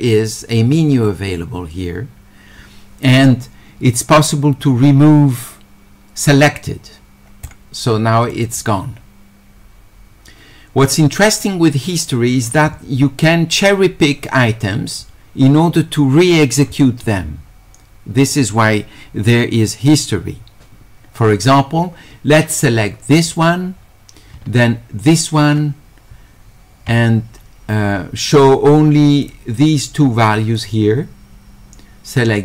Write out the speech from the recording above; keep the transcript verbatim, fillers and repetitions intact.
is a menu available here, and it's possible to remove selected. So now it's gone. What's interesting with history is that you can cherry pick items in order to re-execute them. This is why there is history. For example, let's select this one, then this one, and uh, show only these two values here. Select